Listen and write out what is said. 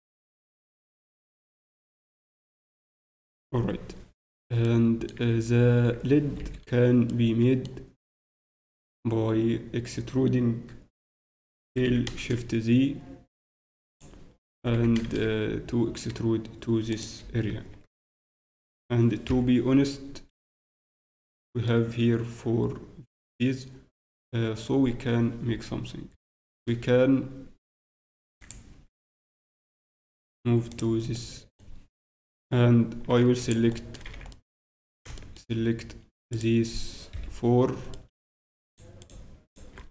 Alright, and the lid can be made by extruding tail shift Z and to extrude to this area. And to be honest, we have here 4 these, so we can make something. We can move to this, and I will select these 4